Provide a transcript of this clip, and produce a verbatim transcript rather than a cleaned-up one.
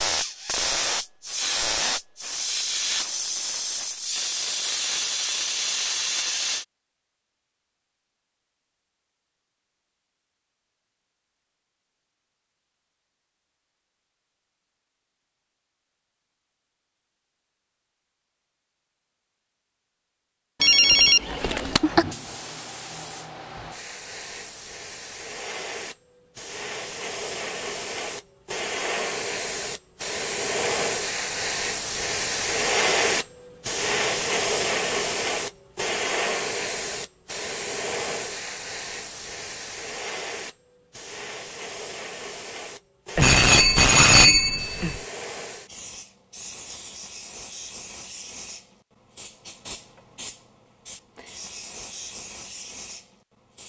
(no speech)